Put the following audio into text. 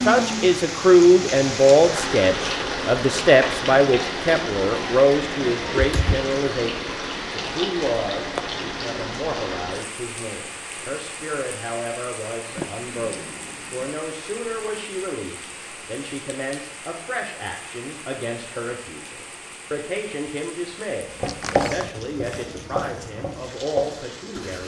Such is a crude and bald sketch of the steps by which Kepler rose to his great generalization. The two laws which have immortalized his name. Her spirit, however, was unbroken, for no sooner was she released than she commenced a fresh action against her accuser. It occasioned him dismay, especially as it deprived him of all pecuniary